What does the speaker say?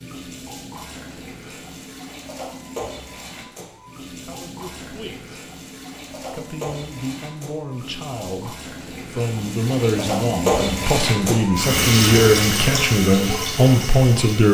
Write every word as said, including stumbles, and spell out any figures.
Cutting the unborn child from the mother's womb and tossing the baby, sucking the air and catching them on points of their